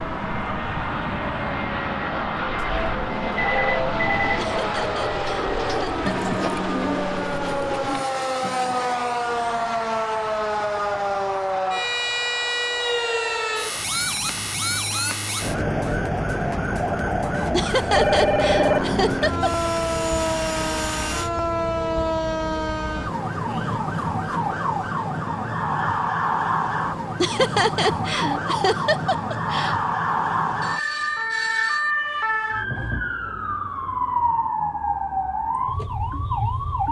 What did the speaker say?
(no speech)